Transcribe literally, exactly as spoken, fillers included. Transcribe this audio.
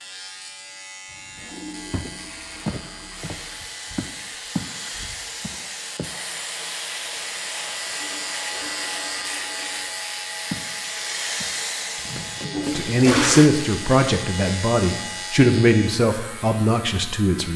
Any sinister project of that body should have made himself obnoxious to its